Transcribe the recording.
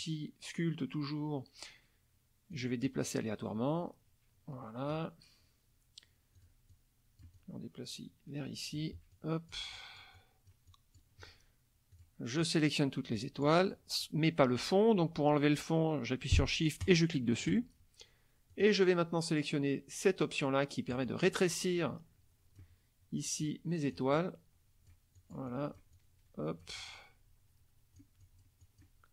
l'outil sculpte toujours, je vais déplacer aléatoirement. Voilà. On déplace vers ici. Hop. Je sélectionne toutes les étoiles, mais pas le fond. Donc pour enlever le fond, j'appuie sur Shift et je clique dessus. Et je vais maintenant sélectionner cette option-là qui permet de rétrécir ici mes étoiles. Voilà. Hop.